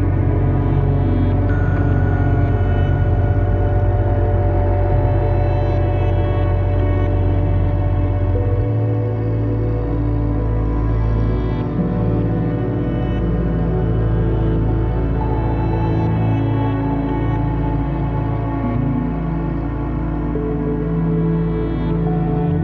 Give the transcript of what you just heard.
(no speech)